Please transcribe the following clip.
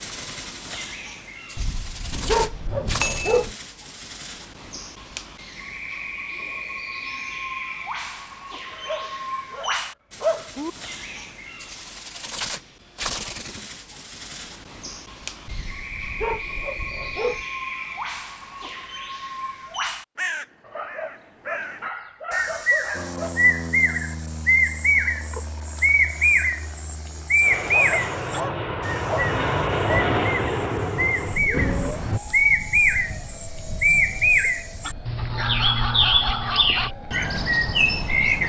(no speech)